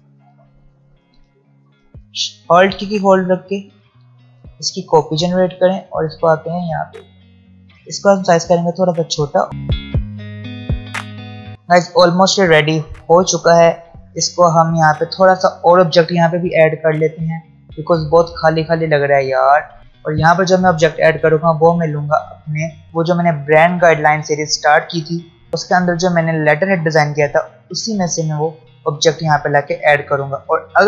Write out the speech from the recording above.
Alt की hold रख के इसकी कॉपी जनरेट करें और इसको आते हैं यहाँ पे, इसको हम साइज करेंगे थोड़ा सा छोटा। गाइस ऑलमोस्ट रेडी हो चुका है। इसको हम यहाँ पे थोड़ा सा और ऑब्जेक्ट यहाँ पे भी ऐड कर लेते हैं, बिकॉज बहुत खाली खाली लग रहा है यार। और यहाँ पर जो मैं ऑब्जेक्ट ऐड करूँगा वो मैं लूँगा अपने वो जो मैंने ब्रांड गाइडलाइन सीरीज स्टार्ट की थी उसके अंदर जो मैंने लेटर हेड डिज़ाइन किया था उसी में से मैं वो ऑब्जेक्ट यहाँ पे लाके ऐड करूँगा। और